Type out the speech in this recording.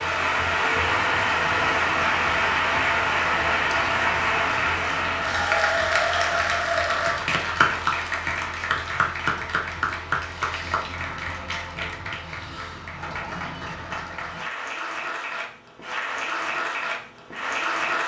(no speech)